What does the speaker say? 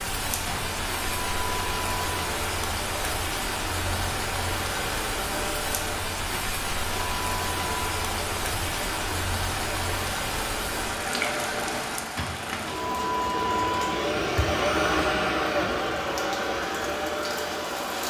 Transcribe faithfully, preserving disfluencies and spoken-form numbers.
(no speech)